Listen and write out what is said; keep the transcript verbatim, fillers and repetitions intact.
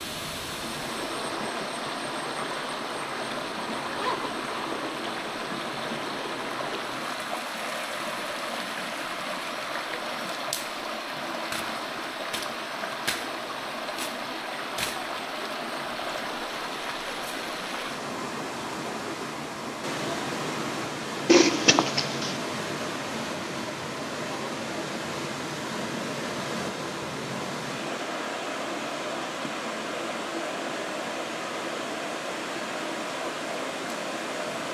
(no speech)